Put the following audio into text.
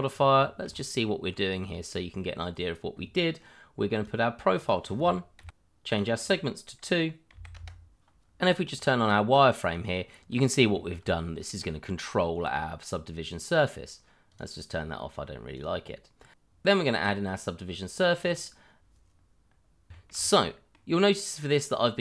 modifier. Let's just see what we're doing here so you can get an idea of what we did. We're going to put our profile to 1, change our segments to 2, and if we just turn on our wireframe here, you can see what we've done. This is going to control our subdivision surface. Let's just turn that off, I don't really like it. Then we're going to add in our subdivision surface. So, you'll notice for this that I've